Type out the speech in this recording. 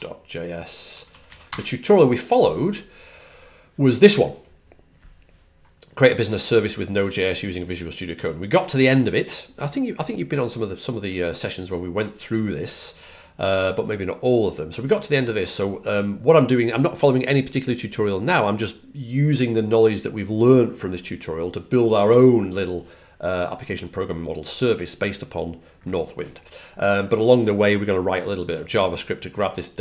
index.js. The tutorial we followed was this one. Create a business service with Node.js using Visual Studio Code. We got to the end of it. I think you've been on some of the sessions where we went through this, but maybe not all of them. So we got to the end of this. So what I'm doing, I'm not following any particular tutorial now. I'm just using the knowledge that we've learned from this tutorial to build our own little application programming model service based upon Northwind. But along the way, we're going to write a little bit of JavaScript to grab this